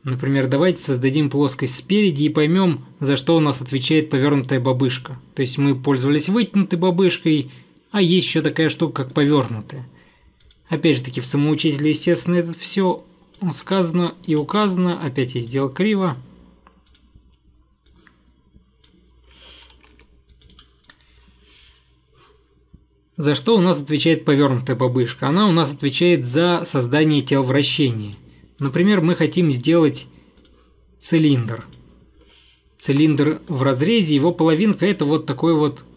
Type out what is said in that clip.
Например, давайте создадим плоскость спереди и поймем, за что у нас отвечает повернутая бабышка. То есть мы пользовались вытянутой бабышкой, а есть еще такая штука, как повернутая. Опять же таки, в самоучителе, естественно, это все сказано и указано. Опять я сделал криво. За что у нас отвечает повернутая бабышка? Она у нас отвечает за создание тел вращения. Например, мы хотим сделать цилиндр. Цилиндр в разрезе, его половинка — это вот такой вот